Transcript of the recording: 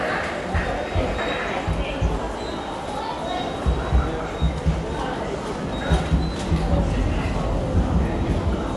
(no speech)